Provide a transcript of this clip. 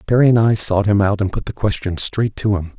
Perry and I sought him out and put the question straight to him.